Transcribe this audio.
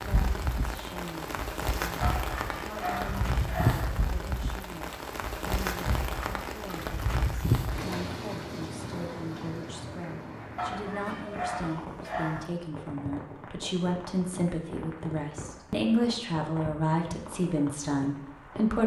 Taken from her, but she wept in sympathy with the rest. An English traveler arrived at Siebenstein and